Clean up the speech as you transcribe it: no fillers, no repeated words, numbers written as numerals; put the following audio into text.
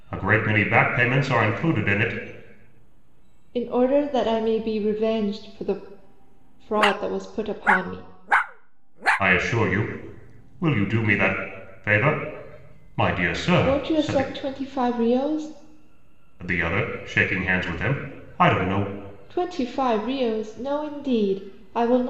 A great many back payments are included in it. In order that I may be revenged for the fraud that was put upon me. I assure you. Will you do me that favor? My dear sir. Won't you accept 25 rios? The other, shaking hands with him. I don't know. 25 rios? No, indeed. I will